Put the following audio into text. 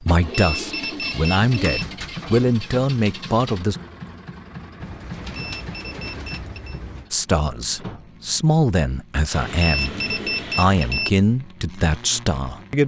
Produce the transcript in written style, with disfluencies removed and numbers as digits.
My dust, when I'm dead, will in turn make part of the stars. Small then as I am kin to that star.